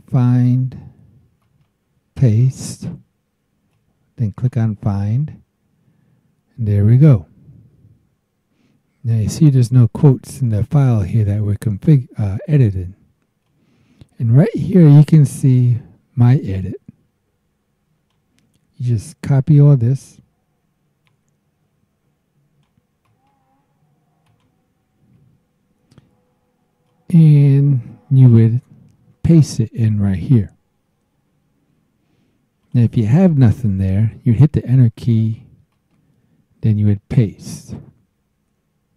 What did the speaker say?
find, paste, then click on find, and there we go. Now you see there's no quotes in the file here that we're edited. And right here you can see my edit. You just copy all this. And you would paste it in right here. Now if you have nothing there, you'd hit the enter key, then you would paste.